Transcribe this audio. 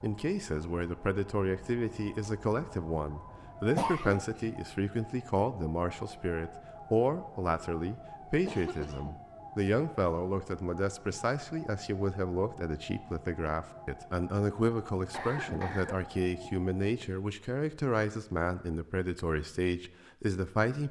In cases where the predatory activity is a collective one, this propensity is frequently called the martial spirit, or, latterly, patriotism. The young fellow looked at Modeste precisely as he would have looked at a cheap lithograph, an unequivocal expression of that archaic human nature which characterizes man in the predatory stage is the fighting